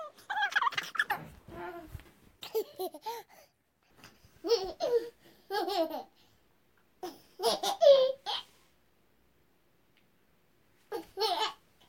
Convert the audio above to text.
(no speech)